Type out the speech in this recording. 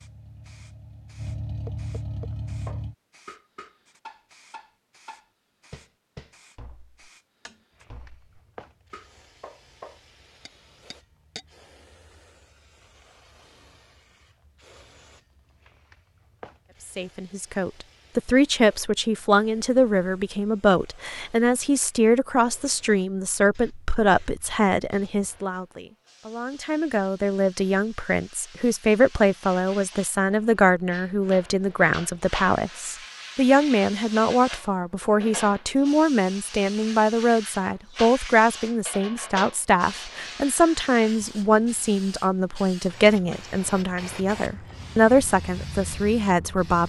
Safe in his coat. The 3 chips which he flung into the river became a boat, and as he steered across the stream, the serpent put up its head and hissed loudly. A long time ago there lived a young prince, whose favorite playfellow was the son of the gardener who lived in the grounds of the palace. The young man had not walked far before he saw 2 more men standing by the roadside, both grasping the same stout staff, and sometimes one seemed on the point of getting it, and sometimes the other. In another second, the 3 heads were bobbing